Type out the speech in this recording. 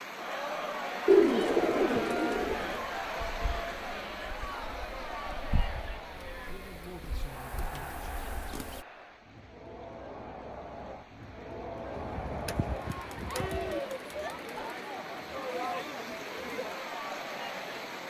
(no speech)